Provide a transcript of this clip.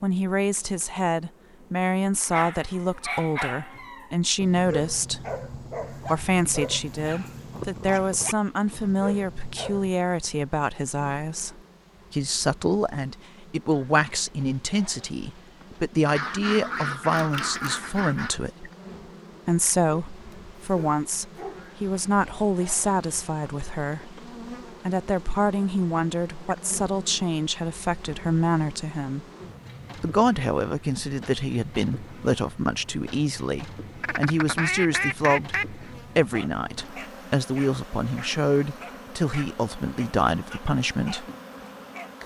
When he raised his head, Marion saw that he looked older, and she noticed, or fancied she did, that there was some unfamiliar peculiarity about his eyes. It is subtle, and it will wax in intensity, but the idea of violence is foreign to it. And so, for once, he was not wholly satisfied with her, and at their parting he wondered what subtle change had affected her manner to him. The god, however, considered that he had been let off much too easily, and he was mysteriously flogged every night, as the wheals upon him showed, till he ultimately died of the punishment.